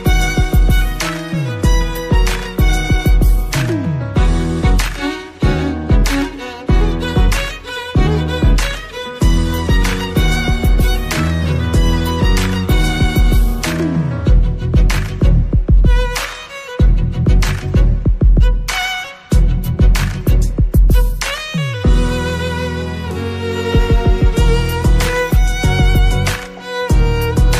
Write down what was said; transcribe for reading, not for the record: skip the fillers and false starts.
(no speech)